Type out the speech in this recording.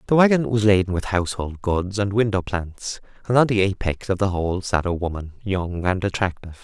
The wagon was laden with household goods and window plants, and on the apex of the whole sat a woman, young and attractive.